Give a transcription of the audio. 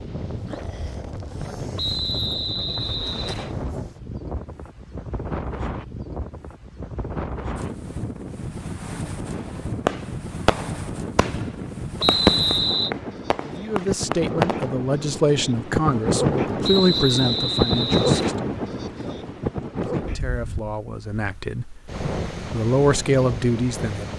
This statement of the legislation of Congress will clearly present the financial system. The tariff law was enacted with a lower scale of duties than had